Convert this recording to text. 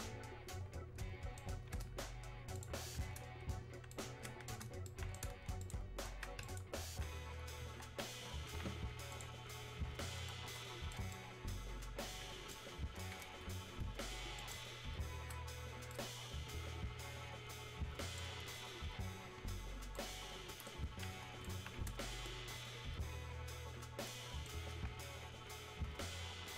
(no speech)